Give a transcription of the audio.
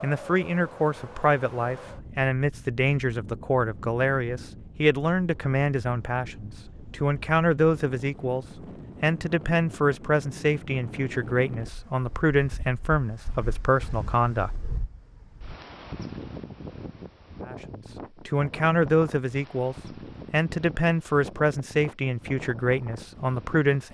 In the free intercourse of private life, and amidst the dangers of the court of Galerius, he had learned to command his own passions, to encounter those of his equals, and to depend for his present safety and future greatness on the prudence and firmness of his personal conduct. To encounter those of his equals, and to depend for his present safety and future greatness on the prudence